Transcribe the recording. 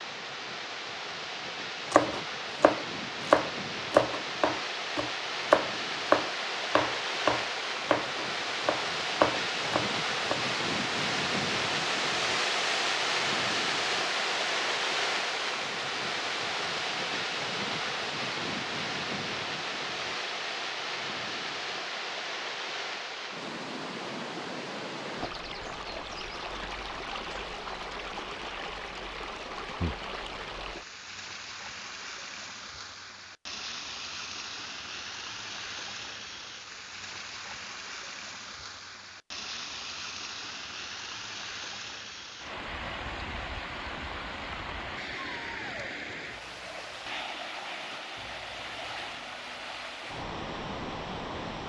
(no speech)